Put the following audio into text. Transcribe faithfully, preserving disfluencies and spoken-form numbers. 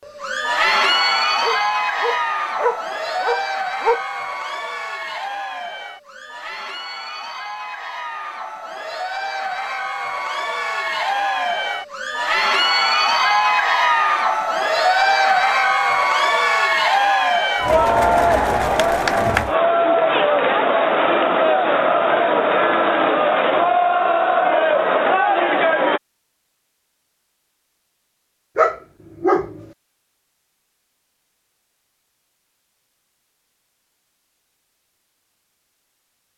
(no speech)